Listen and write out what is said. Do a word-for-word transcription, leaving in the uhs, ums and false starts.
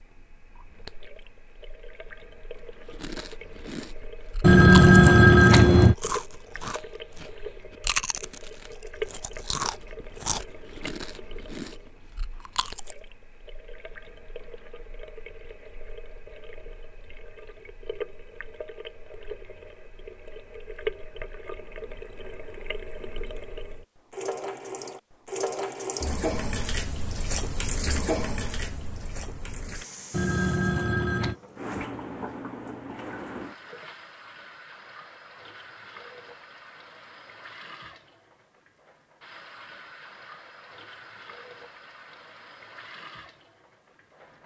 (no speech)